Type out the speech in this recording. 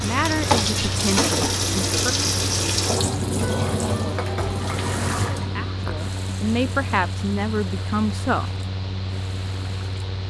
Matter is the potential, actual may perhaps never become so.